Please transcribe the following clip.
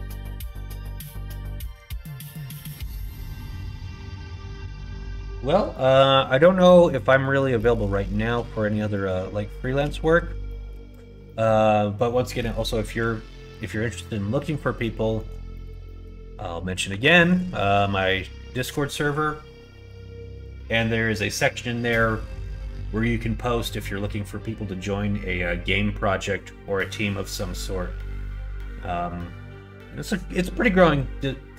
Well, I don't know if I'm really available right now for any other like freelance work. But once again, also if you're interested in looking for people, I'll mention again my Discord server, and there is a section in there where you can post if you're looking for people to join a game project or a team of some sort. It's a pretty growing